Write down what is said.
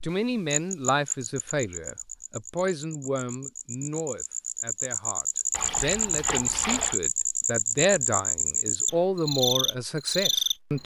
To many men, life is a failure, a poison worm gnaweth at their heart. Then let them see to it that their dying is all the more a success.